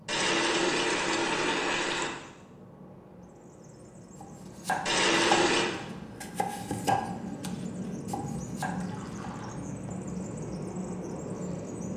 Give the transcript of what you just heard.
(no speech)